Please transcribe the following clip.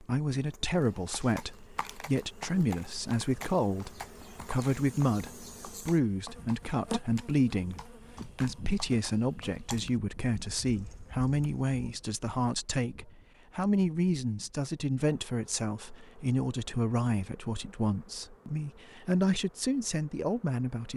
I was in a terrible sweat, yet tremulous as with cold, covered with mud, bruised and cut and bleeding, as piteous an object as you would care to see. How many ways does the heart take? How many reasons does it invent for itself in order to arrive at what it wants? Me, and I should soon send the old man about